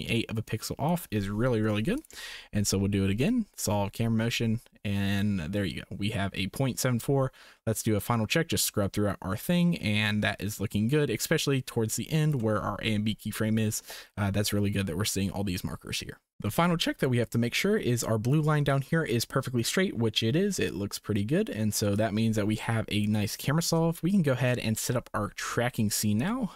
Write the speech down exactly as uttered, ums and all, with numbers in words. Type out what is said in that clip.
eighth of a pixel off is really, really good. And so we'll do it again. Solve camera motion. And there you go. We have a zero point seven four. Let's do a final check. Just scrub throughout our thing. And that is looking good, especially towards the end where our A and B keyframe is. Uh, that's really good that we're seeing all these markers here. The final check that we have to make sure is our blue line down here is perfectly straight, which it is. It looks pretty good. And so that means that we have a nice camera solve. We can go ahead and set up our tracking scene now.